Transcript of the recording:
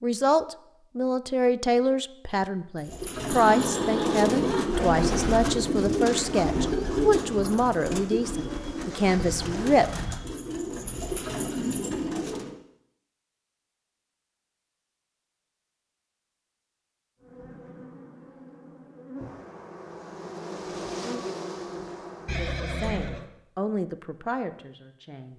Result: military tailor's pattern plate. Price, thank heaven, twice as much as for the first sketch, which was moderately decent. The canvas ripped. Only the proprietors are changed.